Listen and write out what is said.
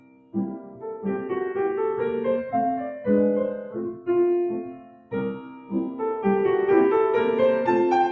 (no speech)